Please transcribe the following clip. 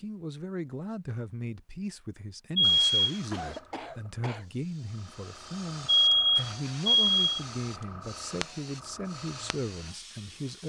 king was very glad to have made peace with his enemy so easily, and to have gained him for a friend, and he not only forgave him, but said he would send his servants and his